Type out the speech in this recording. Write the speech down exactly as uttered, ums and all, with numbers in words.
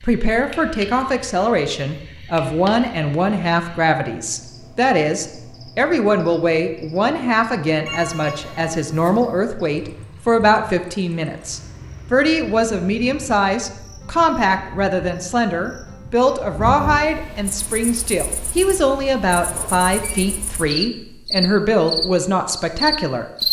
Prepare for takeoff acceleration of one and one half gravities. That is, everyone will weigh one half again as much as his normal Earth weight for about fifteen minutes. Verdi was of medium size, compact rather than slender, built of rawhide and spring steel. He was only about five feet three, and her build was not spectacular.